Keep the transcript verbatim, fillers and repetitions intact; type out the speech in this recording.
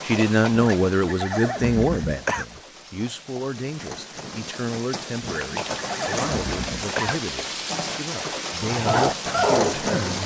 She did not know whether it was a good thing or a bad thing, useful or dangerous, eternal or temporary, allowable or prohibited. She looked. Béat, who returned